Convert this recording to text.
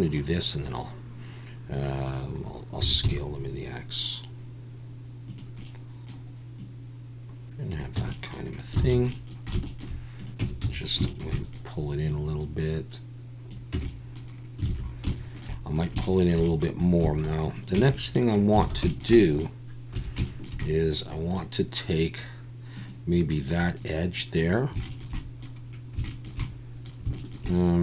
I'm going to do this, and then I'll scale them in the X. And have that kind of a thing. Just pull it in a little bit. I might pull it in a little bit more now. The next thing I want to do is I want to take maybe that edge there.